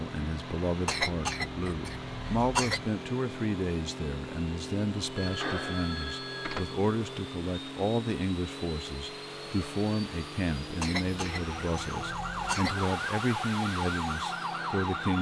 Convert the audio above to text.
in his beloved Port Blue. Marlborough spent 2 or 3 days there and was then dispatched to Flanders with orders to collect all the English forces to form a camp in the neighborhood of Brussels and to have everything in readiness for the King